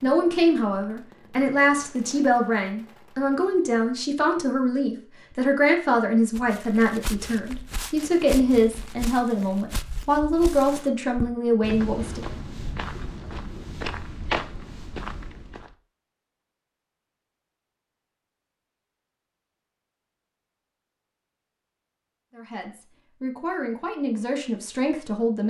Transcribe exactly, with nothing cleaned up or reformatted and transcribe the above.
No one came, however, and at last the tea-bell rang, and on going down she found to her relief that her grandfather and his wife had not yet returned. He took it in his and held it a moment, while the little girl stood tremblingly awaiting what was to come. Their heads, requiring quite an exertion of strength to hold them